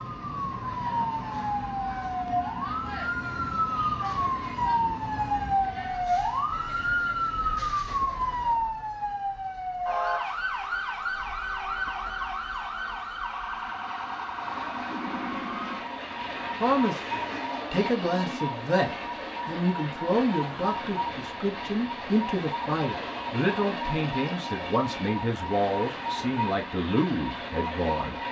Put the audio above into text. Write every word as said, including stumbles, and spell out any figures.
Pharmacist, take a glass of that, and you can throw your doctor's prescription into the fire. Little paintings that once made his walls seem like the Louvre had gone.